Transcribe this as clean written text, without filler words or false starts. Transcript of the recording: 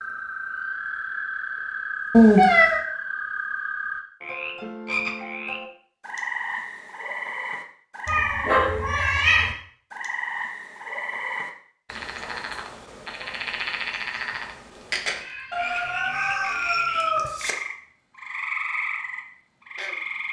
(no speech)